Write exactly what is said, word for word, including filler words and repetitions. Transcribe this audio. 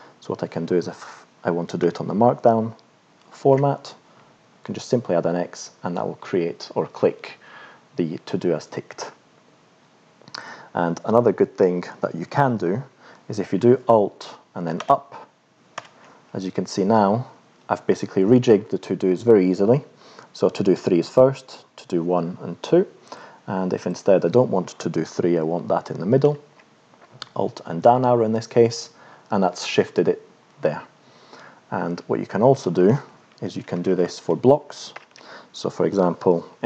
So what I can do is if I want to do it on the Markdown format, I can just simply add an X and that will create or click the to do as ticked. And another good thing that you can do is if you do Alt and then up, as you can see now, I've basically rejigged the to-dos very easily. So to do three is first, to do one and two. And if instead I don't want to do three, I want that in the middle, Alt and down arrow in this case, and that's shifted it there. And what you can also do is you can do this for blocks. So for example,